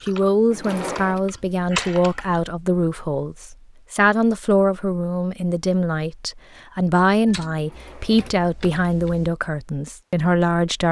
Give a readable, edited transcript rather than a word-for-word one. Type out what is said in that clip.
She rose when the sparrows began to walk out of the roof holes, sat on the floor of her room in the dim light, and by peeped out behind the window curtains in her large dark